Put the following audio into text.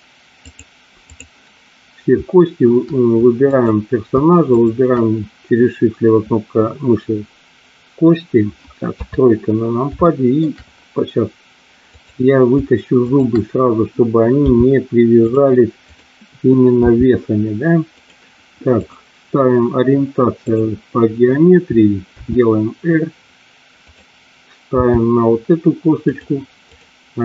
Все кости, выбираем персонажа, выбираем через Shift левая кнопка мыши кости. Так, тройка на нампаде, и сейчас я вытащу зубы сразу, чтобы они не привязались именно весами, да? Так, ставим ориентацию по геометрии, делаем R, ставим на вот эту косточку.